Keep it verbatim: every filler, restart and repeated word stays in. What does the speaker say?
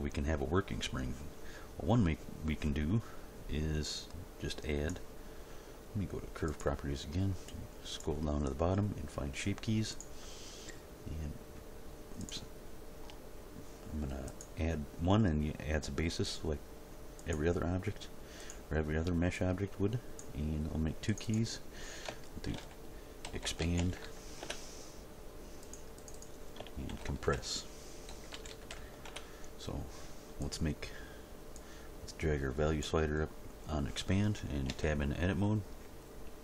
we can have a working spring. Well, one we, we can do is just add, let me go to curve properties again, scroll down to the bottom and find shape keys, and oops, I'm going to add one, and it adds a basis like every other object or every other mesh object would, and I'll make two keys. I'll do expand and compress. So let's make let's drag our value slider up on expand and tab into edit mode,